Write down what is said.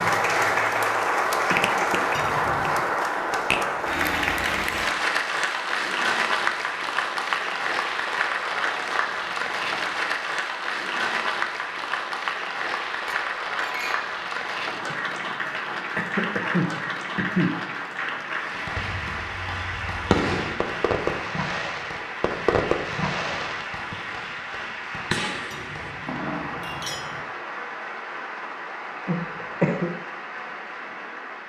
(no speech)